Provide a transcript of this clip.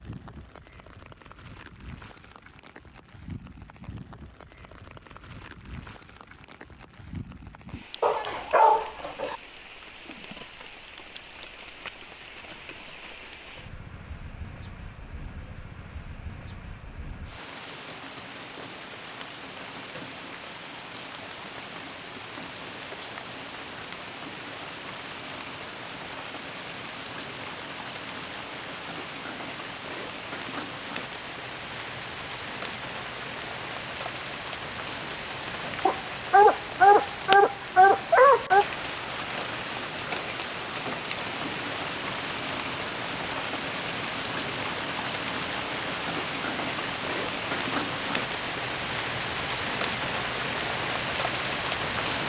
(no speech)